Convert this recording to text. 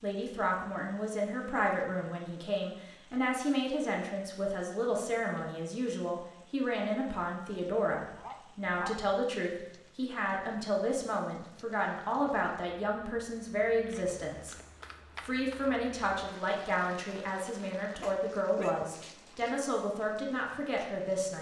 Lady Throckmorton was in her private room when he came, and as he made his entrance with as little ceremony as usual, he ran in upon Theodora. Now, to tell the truth, he had, until this moment, forgotten all about that young person's very existence. Free from any touch of light gallantry as his manner toward the girl was, Dennis Oglethorpe did not forget her this night.